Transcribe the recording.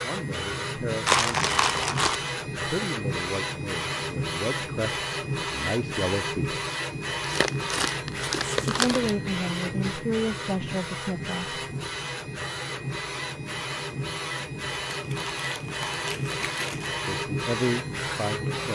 One day, Tara found a pretty little white bird with red crest and nice yellow feet. She turned away from him with an imperious gesture of dismissal. Every 5%